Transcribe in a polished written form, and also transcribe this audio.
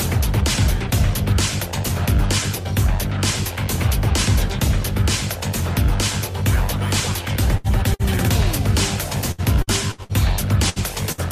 (no speech)